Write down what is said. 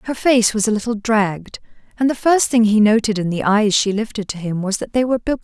Her face was a little dragged, and the first thing he noted in the eyes she lifted to him was that they were